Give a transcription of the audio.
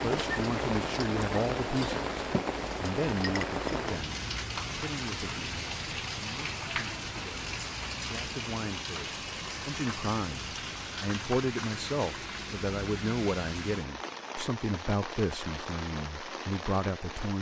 First, you want to make sure you have all the pieces, and then you want to sit down, sit on your cookies, and mix the pieces together. Lots of wine first, something fine. I imported it myself so that I would know what I am getting. Something about this, my friend. And he brought out the torn